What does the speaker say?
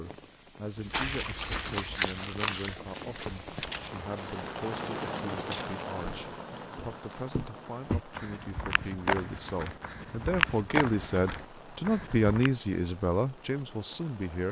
has an eager expectation and remembering how often she had been falsely accused of being arch, thought the present a fine opportunity for being really so, and therefore gaily said, "Do not be uneasy, Isabella, James will soon be here."